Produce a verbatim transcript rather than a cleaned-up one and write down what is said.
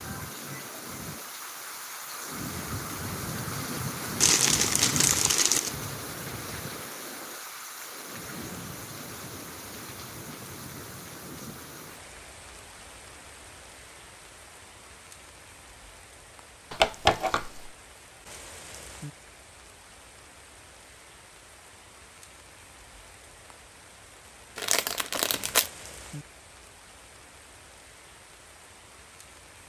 (no speech)